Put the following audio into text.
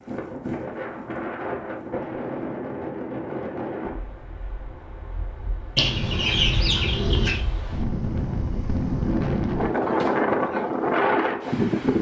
(no speech)